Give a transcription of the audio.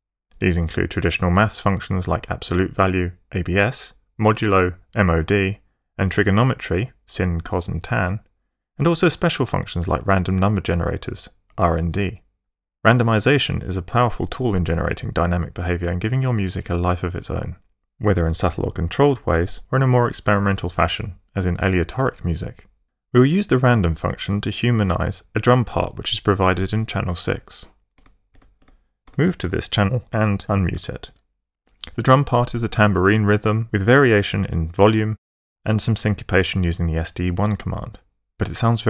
These include traditional maths functions like absolute value, ABS, modulo, MOD, and trigonometry, sin, cos, and tan, and also special functions like random number generators, RND. Randomization is a powerful tool in generating dynamic behavior and giving your music a life of its own, whether in subtle or controlled ways, or in a more experimental fashion, as in aleatoric music. We will use the random function to humanize a drum part which is provided in channel 6. Move to this channel and unmute it. The drum part is a tambourine rhythm with variation in volume and some syncopation using the SD1 command, but it sounds very